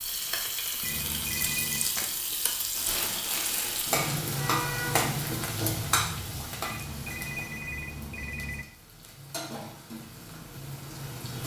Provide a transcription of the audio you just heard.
(no speech)